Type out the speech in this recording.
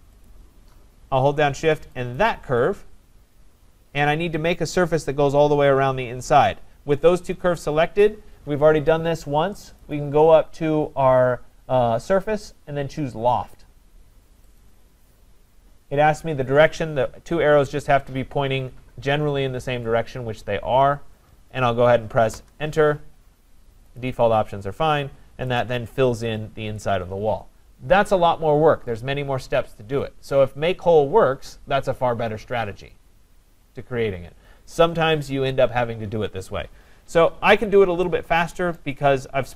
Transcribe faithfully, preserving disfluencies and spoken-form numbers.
I'll hold down Shift and that curve, and I need to make a surface that goes all the way around the inside. With those two curves selected, we've already done this once. We can go up to our uh, surface and then choose Loft. It asks me the direction. The two arrows just have to be pointing generally in the same direction, which they are. And I'll go ahead and press Enter. The default options are fine, and that then fills in the inside of the wall. That's a lot more work. There's many more steps to do it. So if Make Hole works, that's a far better strategy to creating it. Sometimes you end up having to do it this way. So I can do it a little bit faster because I've